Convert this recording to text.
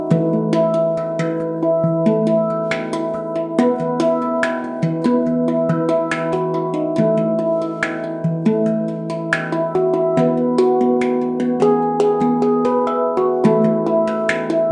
(no speech)